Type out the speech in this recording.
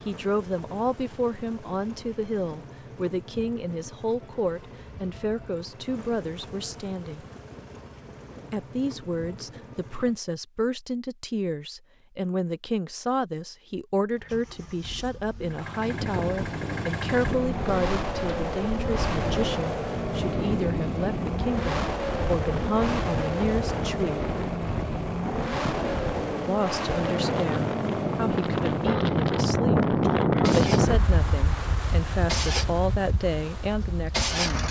He drove them all before him onto the hill, where the king and his whole court and Ferko's 2 brothers were standing. At these words, the princess burst into tears, and when the king saw this, he ordered her to be shut up in a high tower and carefully guarded till the dangerous magician should either have left the kingdom or been hung on the nearest tree. Lost to understand how he could have eaten in his sleep, but he said nothing, and fasted all that day and the next morning.